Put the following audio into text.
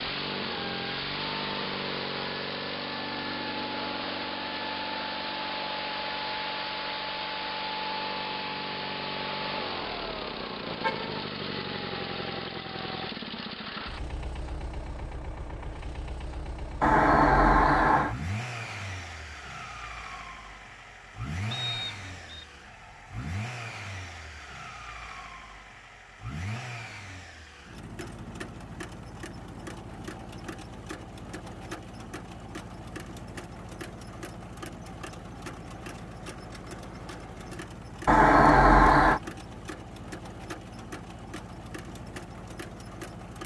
(no speech)